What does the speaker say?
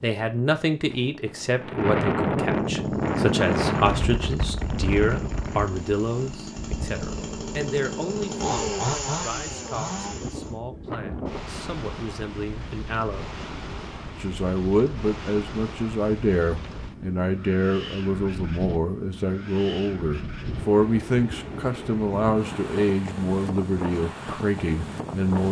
They had nothing to eat except what they could catch, such as ostriches, deer, armadillos, etc. And their only food was dry stalks of a small plant somewhat resembling an aloe. As I would, but as much as I dare, and I dare a little the more as I grow older. For methinks custom allows to age more liberty of pranking and more